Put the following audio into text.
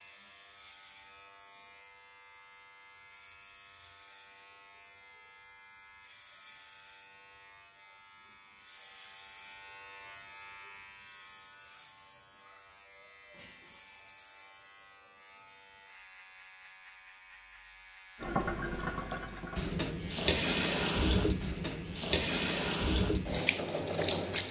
(no speech)